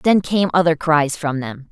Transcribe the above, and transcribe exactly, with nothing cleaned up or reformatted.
Then came other cries from them.